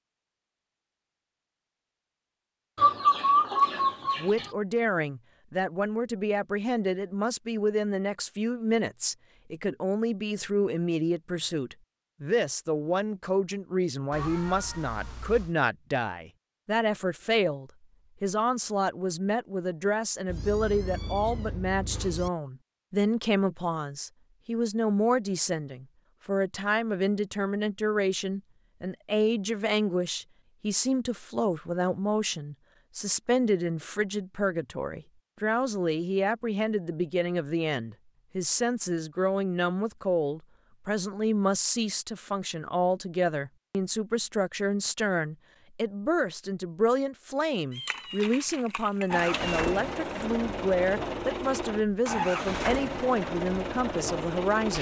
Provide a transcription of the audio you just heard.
Wit or daring, that when we're to be apprehended, it must be within the next few minutes. It could only be through immediate pursuit. This the one cogent reason why he must not, could not die. That effort failed. His onslaught was met with address and ability that all but matched his own. Then came a pause. He was no more descending. For a time of indeterminate duration, an age of anguish, he seemed to float without motion, suspended in frigid purgatory. Drowsily, he apprehended the beginning of the end. His senses, growing numb with cold, presently must cease to function altogether. In superstructure and stern, it burst into brilliant flame, releasing upon the night an electric blue glare that must have been visible from any point within the compass of the horizon.